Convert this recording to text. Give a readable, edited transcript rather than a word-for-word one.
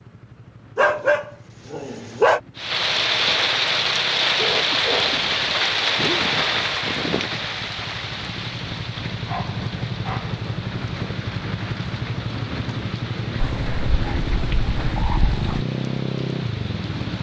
(no speech)